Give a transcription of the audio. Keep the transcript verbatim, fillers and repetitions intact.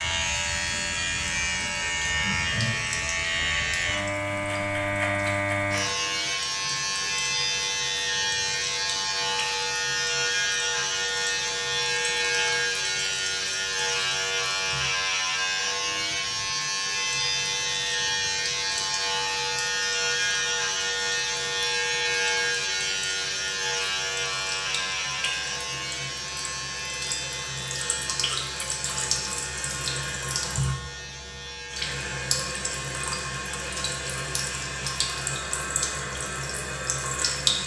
(no speech)